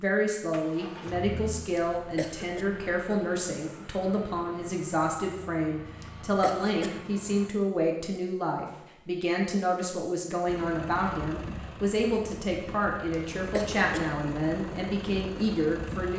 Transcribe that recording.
Very slowly, medical skill and tender, careful nursing told upon his exhausted frame, till at length he seemed to awake to new life, began to notice what was going on about him, was able to take part in a cheerful chat now and then, and became eager for news.